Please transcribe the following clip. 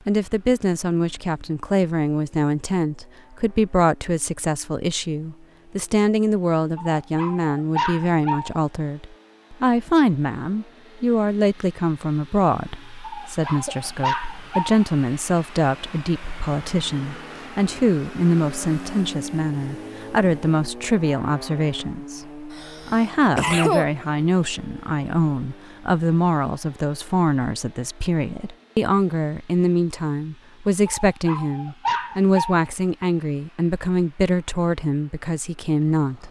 and if the business on which Captain Clavering was now intent could be brought to a successful issue, the standing in the world of that young man would be very much altered. "I find, ma'am, you are lately come from abroad," said Mr. Scope, a gentleman self-dubbed a deep politician, and who, in the most sententious manner, uttered the most trivial observations. "I have no very high notion, I own, of the morals of those foreigners at this period." The Ongar, in the meantime, was expecting him, and was waxing angry and becoming bitter toward him because he came not.